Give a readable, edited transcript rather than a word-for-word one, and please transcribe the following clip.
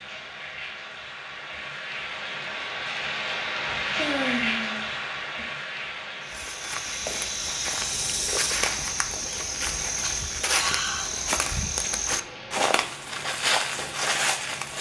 (no speech)